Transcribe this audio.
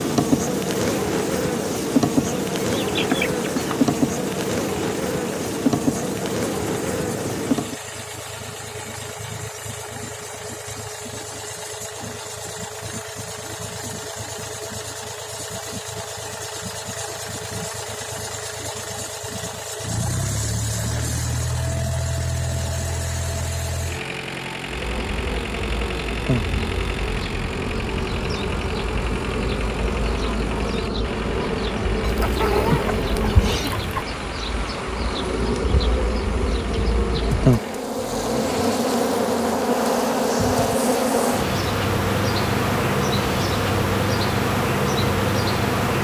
(no speech)